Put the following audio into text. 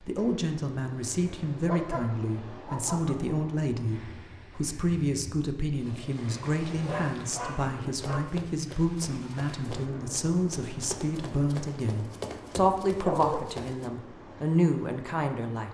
The old gentleman received him very kindly, and so did the old lady, whose previous good opinion of him was greatly enhanced by his wiping his boots on the mat until the soles of his feet burnt again. Softly provocative in them, a new and kinder light.